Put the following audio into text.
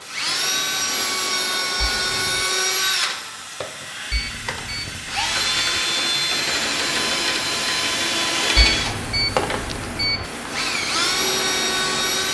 (no speech)